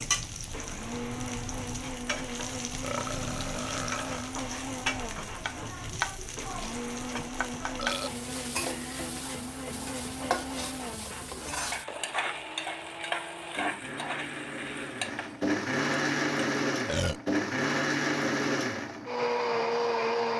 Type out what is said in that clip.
(no speech)